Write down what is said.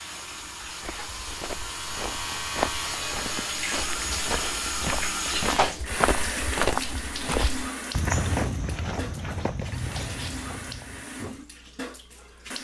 (no speech)